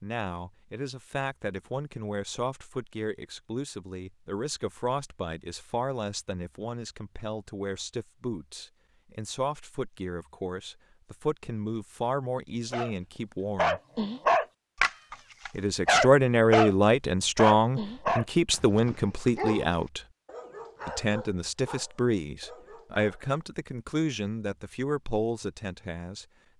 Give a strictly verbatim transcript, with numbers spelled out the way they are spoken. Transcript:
Now, it is a fact that if one can wear soft footgear exclusively, the risk of frostbite is far less than if one is compelled to wear stiff boots. In soft footgear, of course, the foot can move far more easily and keep warm. It is extraordinarily light and strong and keeps the wind completely out. A tent in the stiffest breeze. I have come to the conclusion that the fewer poles a tent has,